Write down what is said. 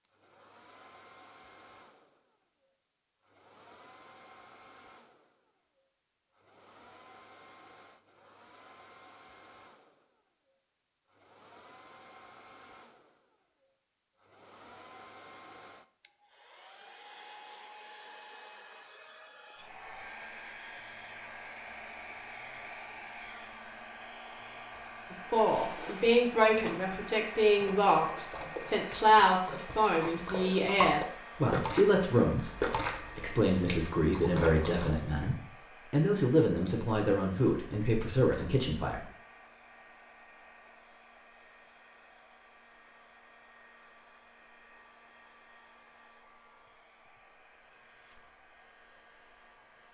Force, being broken by projecting rocks, sent clouds of foam into the air. Well, she lets rooms, explained Mrs. Grieve in a very definite manner, and those who live in them supply their own food and pay for service and kitchen fire.